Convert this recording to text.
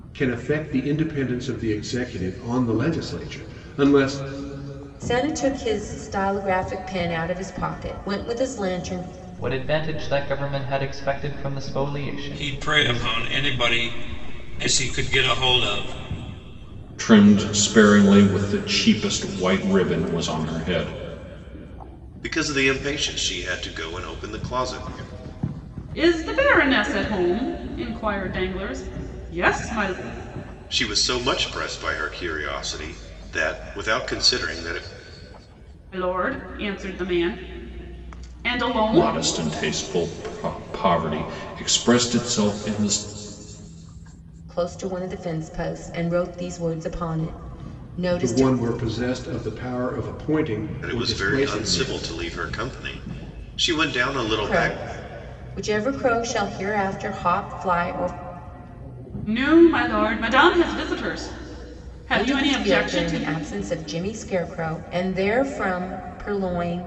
can affect the independence of the executive on the legislature unless... Santa took his stylographic pen out of his pocket, went with his lantern. What advantage that government had expected from the spoliation? He preyed upon anybody as he could get a hold of. Trimmed sparingly with the cheapest white ribbon was on her head. Because of the impatience, she had to go and open the closet. Is the Baroness at home? Inquired Danglars. Yes, my lord. She was so much pressed by her curiosity that, without considering that it... My lord, answered the man. And alone? Modest and tasteful poverty expressed itself in this... Close to one of the fence posts, and wrote these words upon it. Noticed the one were possessed of the power of appointing... And it was very uncivil to leave her company. She went down a little back... Whichever crow shall hereafter hop, fly, or... No, my lord. Madame has visitors. Have you any objection to the absence of Jimmy Scarecrow, and therefrom purloin